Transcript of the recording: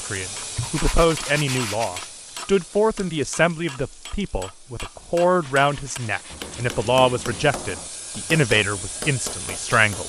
Krian, who proposed any new law, stood forth in the assembly of the people with a cord round his neck, and if the law was rejected, the innovator was instantly strangled.